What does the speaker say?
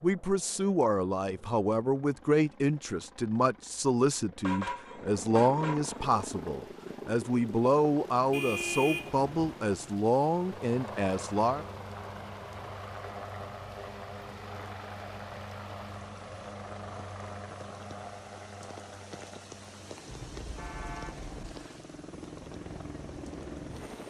We pursue our life, however, with great interest and much solicitude as long as possible, as we blow out a soap bubble as long and as large.